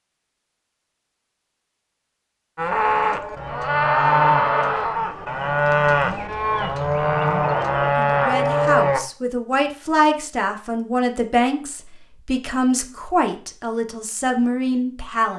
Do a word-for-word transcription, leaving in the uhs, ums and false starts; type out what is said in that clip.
A red house with a white flagstaff on one of the banks becomes quite a little submarine palace.